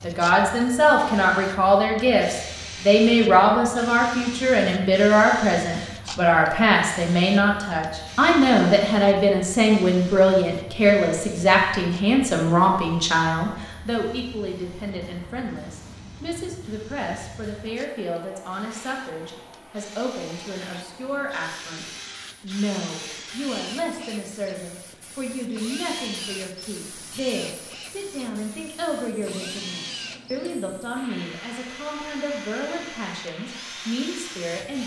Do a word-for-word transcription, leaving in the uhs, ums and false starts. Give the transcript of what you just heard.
The gods themselves cannot recall their gifts. They may rob us of our future and embitter our present, but our past they may not touch. I know that had I been a sanguine, brilliant, careless, exacting, handsome, romping child, though equally dependent and friendless, Missus The press for the fair field that's honest suffrage has opened to an obscure aspirant. No, you are less than a servant, for you do nothing for your keep. There, sit down and think over your wickedness. Really looked on me as a compound of virulent passions, mean spirit, and